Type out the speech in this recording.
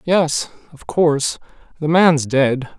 Yes, of course. The man's dead.